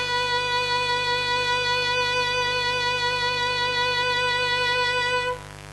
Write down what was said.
(no speech)